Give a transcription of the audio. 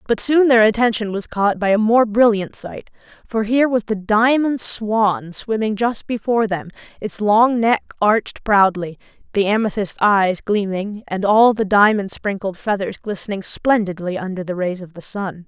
But soon their attention was caught by a more brilliant sight, for here was the diamond swan swimming just before them, its long neck arched proudly, the amethyst eyes gleaming, and all the diamond-sprinkled feathers glistening splendidly under the rays of the sun.